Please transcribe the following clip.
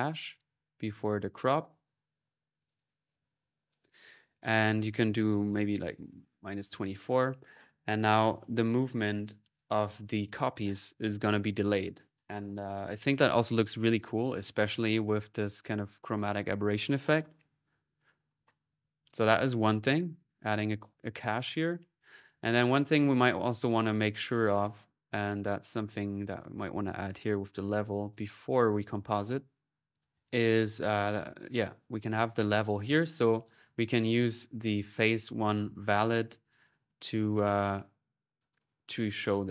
dash before the crop. And you can do maybe like -24. And now the movement of the copies is going to be delayed. And I think that also looks really cool, especially with this kind of chromatic aberration effect. So that is one thing, adding a cache here. And then one thing we might also want to make sure of, and that's something that we might want to add here with the level before we composite, is, we can have the level here. So we can use the phase 1 valid to show